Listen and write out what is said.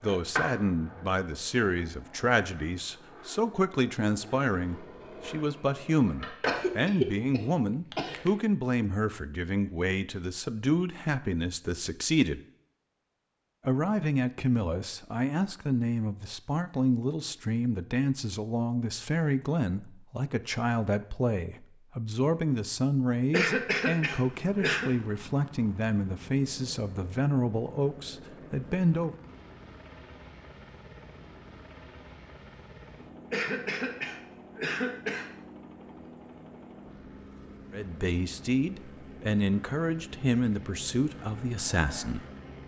Though saddened by the series of tragedies so quickly transpiring, she was but human, and being woman, who can blame her for giving way to the subdued happiness that succeeded? Arriving at Camillus, I asked the name of the sparkling little stream that dances along this fairy glen like a child at play, absorbing the sun rays and coquettishly reflecting them in the faces of the venerable oaks that bend over. Red Bay steed, and encouraged him in the pursuit of the assassin.